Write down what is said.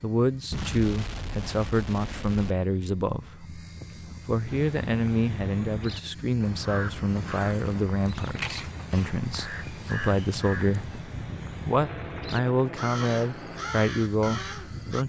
The woods, too, had suffered much from the batteries above; for here the enemy had endeavoured to screen themselves from the fire of the ramparts. "Entrance," replied the soldier. "What, my old comrade!" cried Ugo, "don't